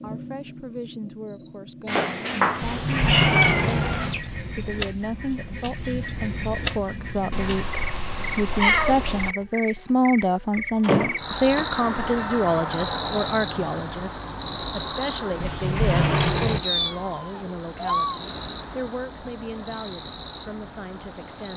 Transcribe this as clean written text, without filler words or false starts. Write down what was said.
Our fresh provisions were, of course, gone, so that we had nothing but salt beef and salt pork throughout the week, with the exception of a very small duff on Sunday. They are competent zoologists or archaeologists, especially if they live and sojourn long in the locality. Their work may be invaluable from the scientific standpoint.